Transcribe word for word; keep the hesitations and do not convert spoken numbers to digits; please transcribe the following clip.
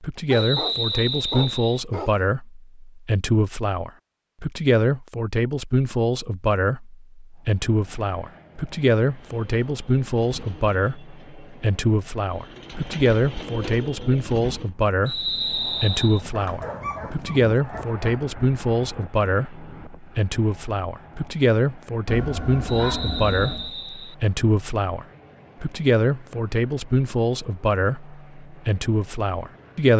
Cook together four tablespoonfuls of butter and two of flour. Cook together four tablespoonfuls of butter and two of flour. Cook together four tablespoonfuls of butter and two of flour. Cook together four tablespoonfuls of butter and two of flour. Cook together four tablespoonfuls of butter and two of flour. Cook together four tablespoonfuls of butter and two of flour. Cook together four tablespoonfuls of butter and two of flour. Together